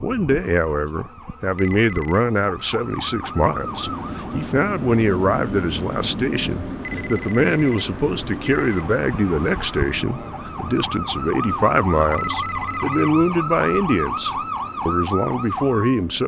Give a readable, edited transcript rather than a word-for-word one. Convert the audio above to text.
One day, however, having made the run out of 76 miles, he found when he arrived at his last station that the man who was supposed to carry the bag to the next station, a distance of 85 miles, had been wounded by Indians. It was long before he himself